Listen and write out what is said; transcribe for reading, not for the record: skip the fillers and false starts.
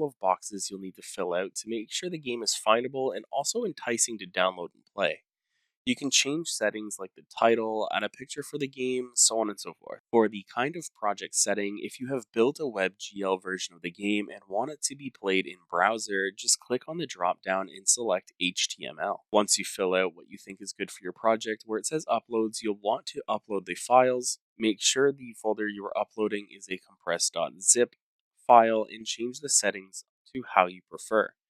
couple of boxes you'll need to fill out to make sure the game is findable and also enticing to download and play. You can change settings like the title, add a picture for the game, so on and so forth. For the kind of project setting, if you have built a WebGL version of the game and want it to be played in browser, just click on the drop down and select HTML. Once you fill out what you think is good for your project, where it says uploads, you'll want to upload the files. Make sure the folder you are uploading is a compressed.zip file and change the settings to how you prefer.